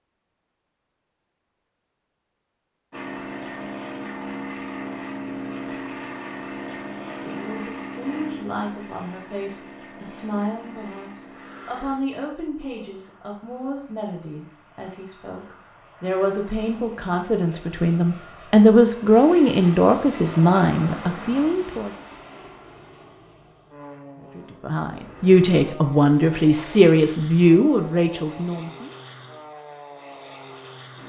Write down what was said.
It was a strange light upon her face, a smile, perhaps, upon the open pages of Moore's Melodies as he spoke. There was a painful confidence between them, and there was growing in Dorcas's mind a feeling toward Devine. You take a wonderfully serious view of Rachel's nonsense.